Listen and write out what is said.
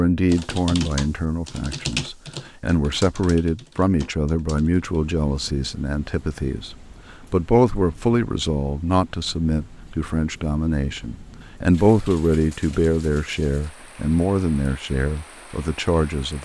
indeed torn by internal factions, and were separated from each other by mutual jealousies and antipathies. But both were fully resolved not to submit to French domination, and both were ready to bear their share, and more than their share, of the charges of